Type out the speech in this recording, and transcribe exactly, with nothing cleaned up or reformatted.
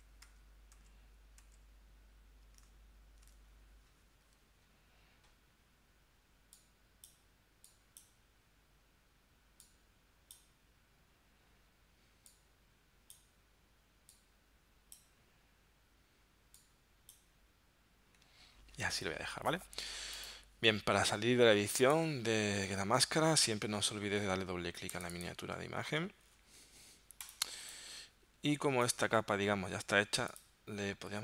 Y así lo voy a dejar, ¿vale? Bien, para salir de la edición de la máscara, siempre no os olvidéis de darle doble clic a la miniatura de imagen. Y como esta capa, digamos, ya está hecha, le podríamos